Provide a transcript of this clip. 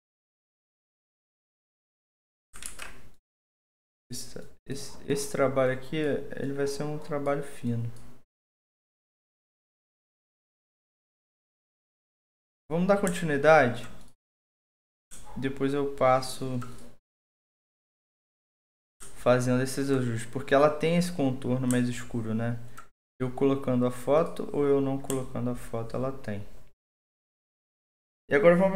Esse trabalho aqui, ele vai ser um trabalho fino. Vamos dar continuidade. Depois eu passo fazendo esses ajustes, porque ela tem esse contorno mais escuro, né? Eu colocando a foto ou eu não colocando a foto, ela tem. E agora vamos